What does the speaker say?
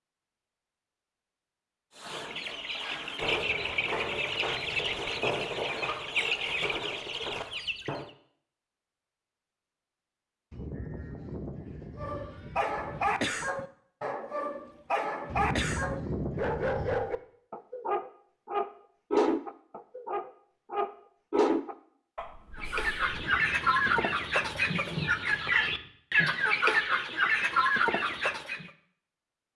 (no speech)